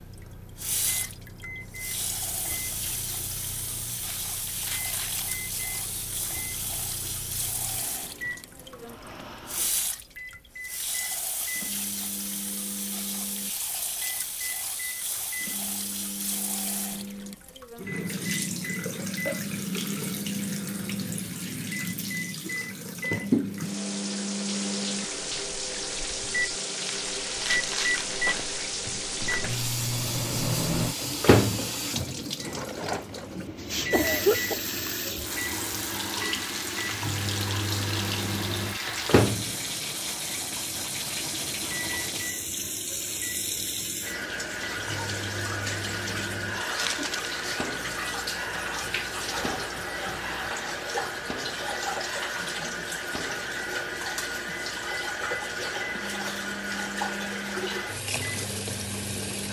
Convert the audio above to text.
(no speech)